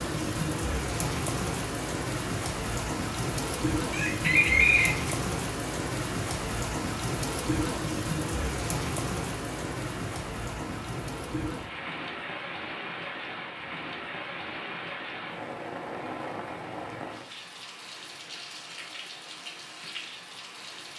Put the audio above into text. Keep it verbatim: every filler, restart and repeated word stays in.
(no speech)